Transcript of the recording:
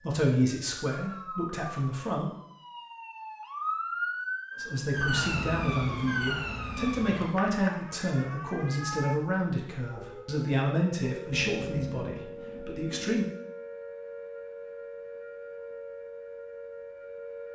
Not only is it square, looked at from the front, as they proceed down the Vallivia, tend to make a right-angled turn at the corners instead of a rounded curve, because of the Alimentive and short from his body, but the extreme